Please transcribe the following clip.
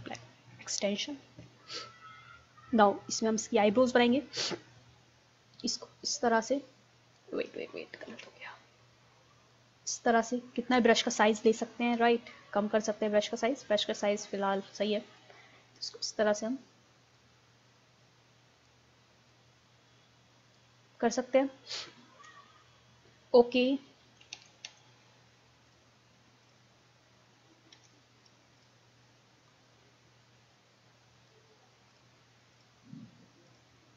Extension. Now इसमें हम इसकी आईब्रोज बनाएंगे, इसको इस तरह से, वेट कलर हो गया, इस तरह से। कितना ब्रश का साइज ले सकते हैं, राइट, कम कर सकते हैं ब्रश का साइज फिलहाल सही है। इसको इस तरह से हम कर सकते हैं। ओके,